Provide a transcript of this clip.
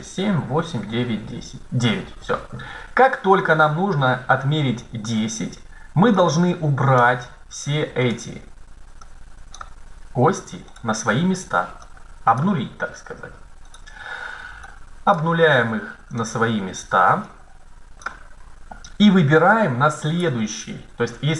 7, 8, 9, 10. 9. Все. Как только нам нужно отмерить 10, мы должны убрать все эти кости на свои места. Обнулить, так сказать. Обнуляем их на свои места. И выбираем на следующий. То есть, если